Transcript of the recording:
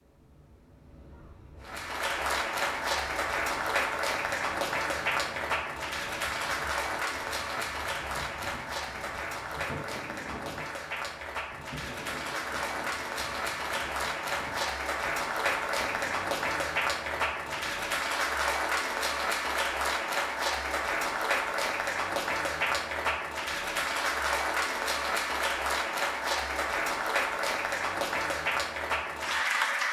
(no speech)